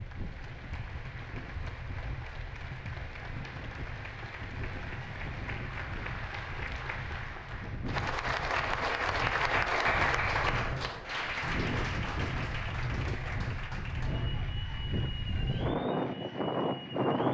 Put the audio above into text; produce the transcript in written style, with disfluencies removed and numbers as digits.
(no speech)